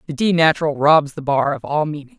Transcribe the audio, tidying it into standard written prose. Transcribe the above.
The D natural robs the bar of all meaning.